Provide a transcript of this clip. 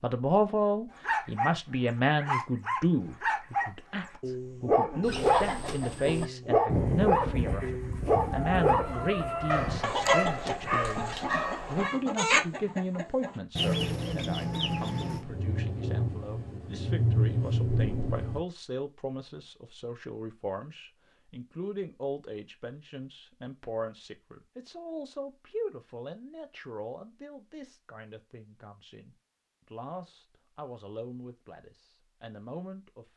But above all, he must be a man who could do, who could act, who could look death in the face and have no fear of it. A man of great deeds and strange experience. You were good enough to give me an appointment, sir, said I, humbly producing his envelope. This victory was obtained by wholesale promises of social reforms, including old age pensions and poor and sick room. It's all so beautiful and natural until this kind of thing comes in. At last I was alone with Gladys, and a moment of